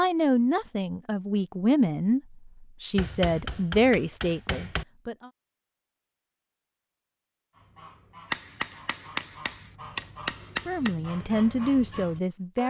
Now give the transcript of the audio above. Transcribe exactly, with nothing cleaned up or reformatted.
"I know nothing of weak women," she said, very stately. But I firmly intend to do so this very